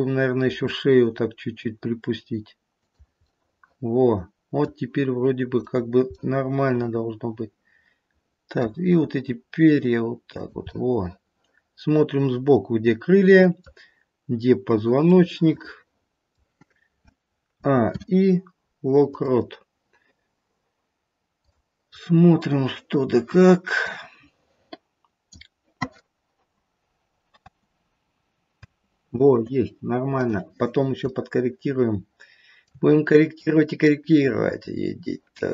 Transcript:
Наверное, еще шею так чуть-чуть припустить. Во. Вот теперь вроде бы как бы нормально должно быть. Так, и вот эти перья вот так вот. Во. Смотрим сбоку, где крылья, где позвоночник. И локрот. Смотрим, что да как. Вот, есть, нормально. Потом еще подкорректируем. Будем корректировать и корректировать.